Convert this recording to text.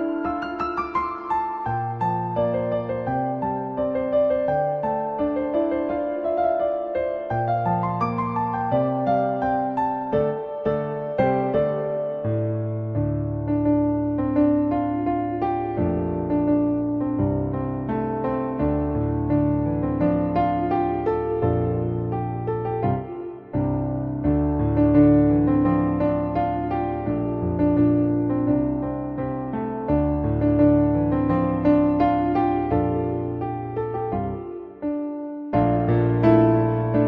(no speech)